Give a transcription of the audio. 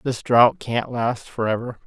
This drought can't last forever.